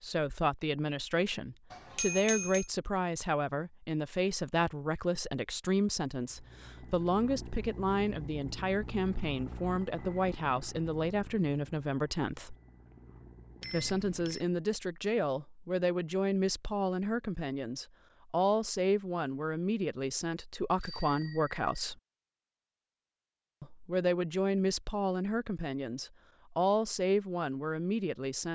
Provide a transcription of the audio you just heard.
So thought the administration. To their great surprise, however, in the face of that reckless and extreme sentence, the longest picket line of the entire campaign formed at the White House in the late afternoon of November 10th. Their sentences in the district jail, where they would join Miss Paul and her companions, all save one were immediately sent to Occoquan Workhouse. Where they would join Miss Paul and her companions, all save one were immediately sent